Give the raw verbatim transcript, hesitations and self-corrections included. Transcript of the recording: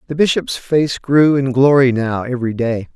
The bishop's face grew in glory now every day.